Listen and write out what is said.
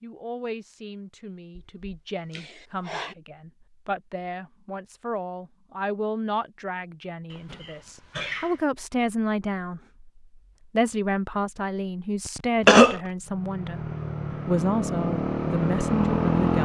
You always seemed to me to be Jenny come back again. But there, once for all, I will not drag Jenny into this. I will go upstairs and lie down. Leslie ran past Eileen, who stared after her in some wonder. Was also the messenger of the